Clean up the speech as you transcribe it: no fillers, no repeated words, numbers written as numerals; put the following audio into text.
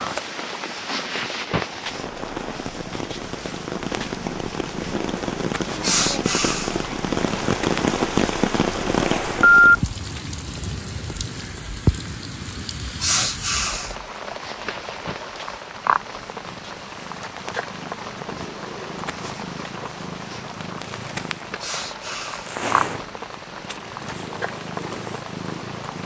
(no speech)